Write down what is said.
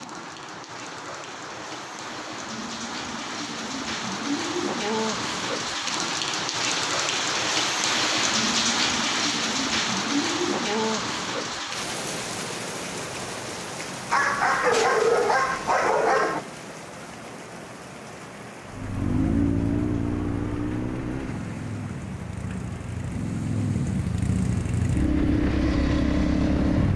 (no speech)